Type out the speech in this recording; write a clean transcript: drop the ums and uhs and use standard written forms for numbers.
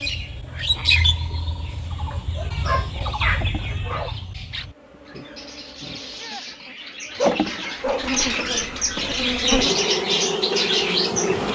(no speech)